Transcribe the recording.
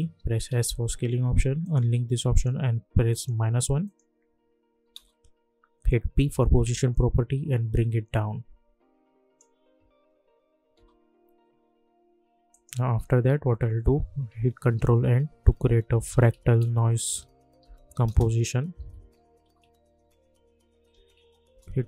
press S for scaling option, unlink this option and press -1. Hit P for position property and bring it down. Now after that, what I'll do, hit Ctrl N to create a fractal noise composition. Hit